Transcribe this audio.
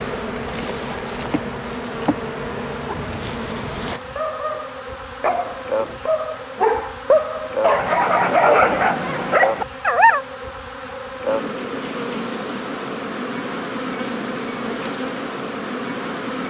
(no speech)